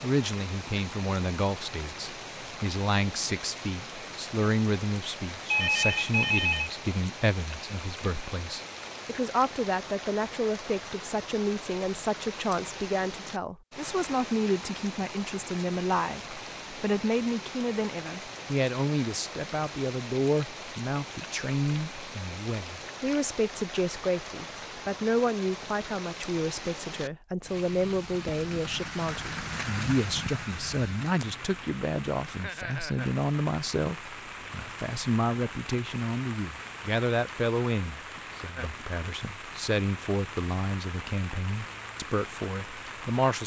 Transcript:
Originally he came from one of the Gulf states. He's lank 6 feet, slurring rhythm of speech and sectional idioms giving evidence of his birthplace. It was after that the natural effect of such a meeting and such a chance began to tell. This was not needed to keep my interest in them alive, but it made me keener than ever. We had only to step out the other door, mount the train, and away. We respected Jess greatly, but no one knew quite how much we respected her until the memorable day near Ship Mountain. The deal struck me sudden. I just took your badge off and fastened it onto myself, and I fastened my reputation onto you. Gather that fellow in, said Buck Patterson, setting forth the lines of the campaign. Spurt for it. The marshal